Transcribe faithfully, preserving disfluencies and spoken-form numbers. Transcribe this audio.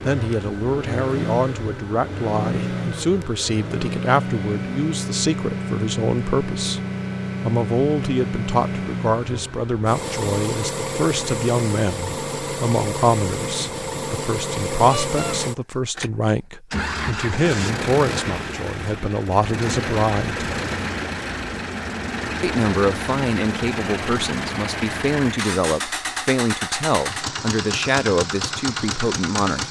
Then he had lured Harry on to a direct lie, and soon perceived that he could afterward use the secret for his own purpose. From of old he had been taught to regard his brother Mountjoy as the first of young men among commoners, the first in prospects and the first in rank, and to him Florence Mountjoy had been allotted as a bride. A great number of fine and capable persons must be failing to develop, failing to tell, under the shadow of this too prepotent monarch.